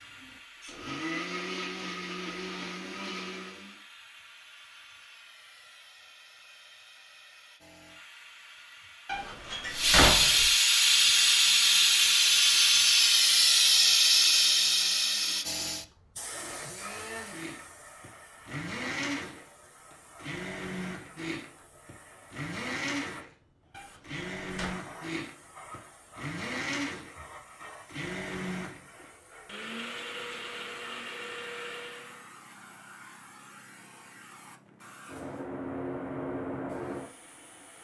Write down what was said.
(no speech)